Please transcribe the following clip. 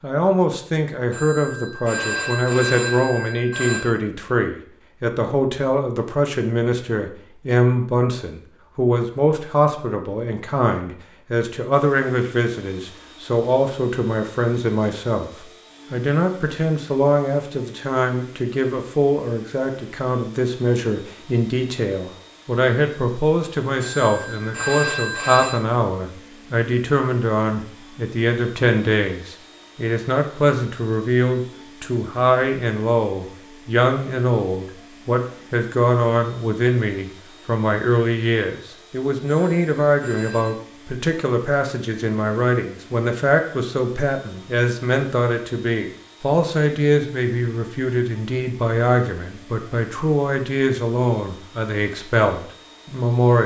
I almost think I heard of the project when I was at Rome in 1833, at the hotel of the Prussian minister M. Bunsen, who was most hospitable and kind as to other English visitors, so also to my friends and myself. I do not pretend so long after the time to give a full or exact account of this measure in detail. What I had proposed to myself in the course of half an hour, I determined on at the end of 10 days. It is not pleasant to reveal to high and low, young and old, what has gone on within me from my early years. There was no need of arguing about particular passages in my writings, when the fact was so patent as men thought it to be. False ideas may be refuted indeed by argument, but by true ideas alone are they expelled. Memorial.